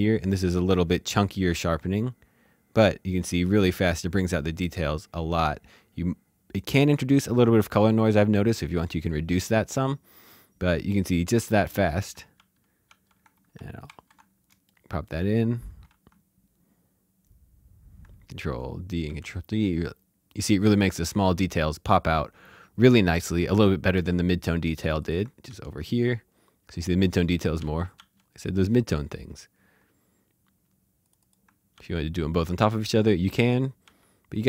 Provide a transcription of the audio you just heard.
here, and this is a little bit chunkier sharpening, but you can see really fast it brings out the details a lot. It can introduce a little bit of color noise, I've noticed. If you want, you can reduce that some, but you can see just that fast. And I'll pop that in. Control D and Control D. You see it really makes the small details pop out really nicely, a little bit better than the midtone detail did, which is over here. So you see the midtone details more. I said those midtone things. If you want to do them both on top of each other, you can.